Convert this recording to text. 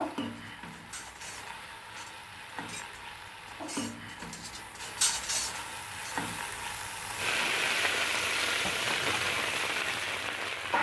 (no speech)